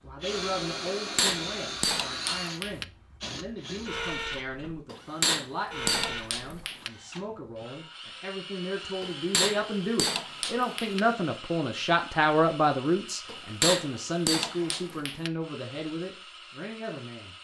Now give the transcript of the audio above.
while they rubbing the old tin lamp on iron ring. And then the demons come tearing in with the thunder and lightning looking around, and the smoke a rolling, and everything they're told to do, they up and do it. They don't think nothing of pulling a shot tower up by the roots and belting a Sunday school superintendent over the head with it, or any other man.